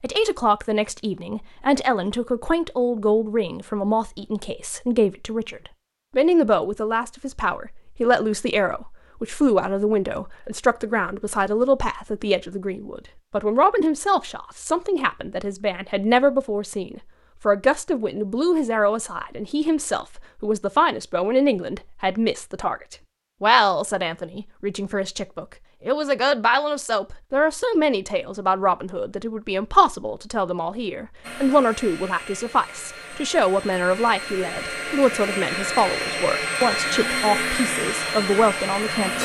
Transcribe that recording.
At 8 o'clock the next evening, Aunt Ellen took a quaint old gold ring from a moth-eaten case and gave it to Richard. Bending the bow with the last of his power, he let loose the arrow, which flew out of the window and struck the ground beside a little path at the edge of the greenwood. But when Robin himself shot, something happened that his band had never before seen, for a gust of wind blew his arrow aside, and he himself, who was the finest bowman in England, had missed the target. "Well," said Anthony, reaching for his checkbook, "it was a good bilin' of soap. There are so many tales about Robin Hood that it would be impossible to tell them all here, and 1 or 2 will have to suffice, to show what manner of life he led, and what sort of men his followers were. Once chipped off pieces of the welkin on the canvas